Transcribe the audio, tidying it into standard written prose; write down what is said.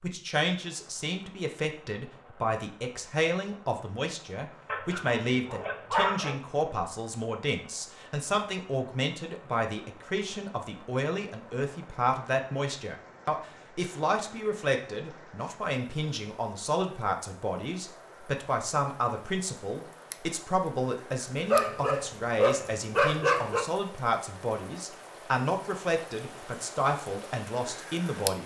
which changes seem to be affected by the exhaling of the moisture, which may leave the tinging corpuscles more dense, and something augmented by the accretion of the oily and earthy part of that moisture. Now, if light be reflected, not by impinging on the solid parts of bodies, but by some other principle, it's probable that as many of its rays as impinge on the solid parts of bodies are not reflected but stifled and lost in the body.